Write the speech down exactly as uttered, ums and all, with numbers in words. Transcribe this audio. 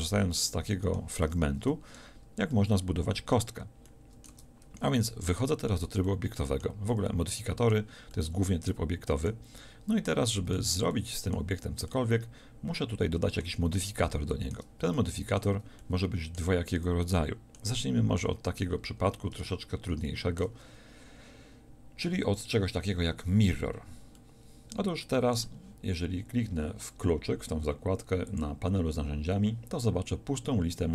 korzystając z takiego fragmentu, jak można zbudować kostkę. A więc wychodzę teraz do trybu obiektowego. W ogóle modyfikatory to jest głównie tryb obiektowy. No i teraz, żeby zrobić z tym obiektem cokolwiek, muszę tutaj dodać jakiś modyfikator do niego. Ten modyfikator może być dwojakiego rodzaju. Zacznijmy może od takiego przypadku, troszeczkę trudniejszego, czyli od czegoś takiego jak mirror. Otóż teraz, jeżeli kliknę w kluczyk, w tą zakładkę na panelu z narzędziami, to zobaczę pustą listę